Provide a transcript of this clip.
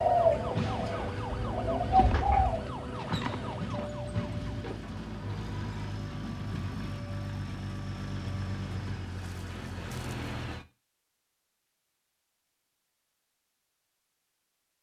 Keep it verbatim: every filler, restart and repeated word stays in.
(no speech)